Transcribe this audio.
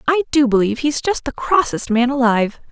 I do believe he's just the crossest man alive.